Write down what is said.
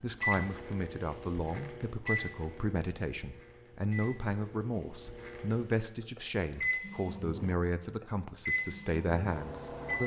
This crime was committed after long, hypocritical premeditation, and no pang of remorse, no vestige of shame caused those myriads of accomplices to stay their hands.